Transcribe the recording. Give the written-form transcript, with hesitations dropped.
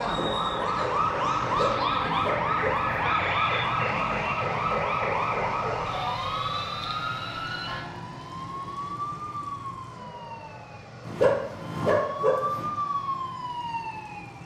(no speech)